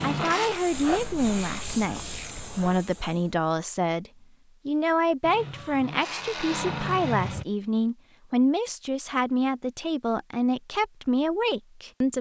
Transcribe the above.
"I thought I heard nibbling last night," one of the penny dolls said. "You know I begged for an extra piece of pie last evening when Mistress had me at the table, and it kept me awake."